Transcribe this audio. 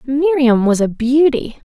Miriam was a beauty.